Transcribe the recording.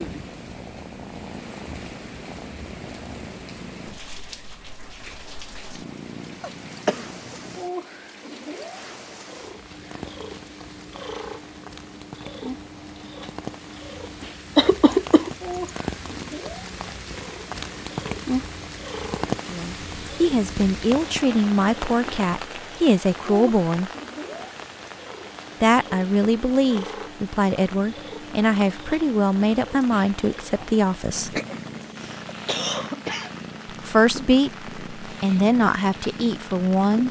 He has been ill-treating my poor cat. He is a cruel boy. That I really believe, replied Edward, and I have pretty well made up my mind to accept the office. First beat, and then not have to eat for 1